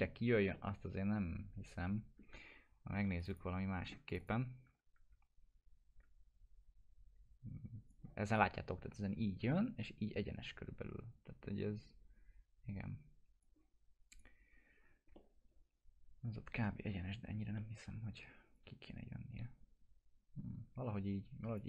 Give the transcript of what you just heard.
de kijöjjön, azt azért nem hiszem. Megnézzük valami másik képen. Ezen látjátok, tehát ezen így jön, és így egyenes körülbelül. Tehát hogy ez... igen. Ez ott kb. Egyenes, de ennyire nem hiszem, hogy ki kéne jönnie. Valahogy így